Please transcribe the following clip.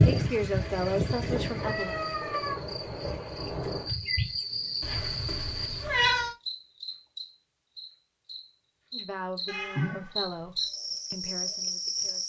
Excuse us, fellas. Sausage from Apple. Vow of the new Othello. Comparison with the character.